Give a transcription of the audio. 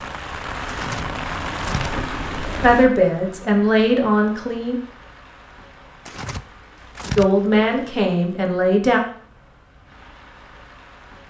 feather beds and laid on clean. The old man came and lay down